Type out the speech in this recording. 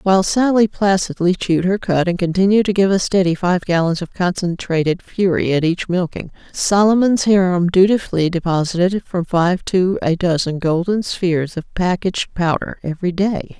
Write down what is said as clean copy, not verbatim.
While Sally placidly chewed her cud and continued to give a steady 5 gallons of concentrated fury at each milking, Solomon's harem dutifully deposited from 5 to a dozen golden spheres of packaged powder every day.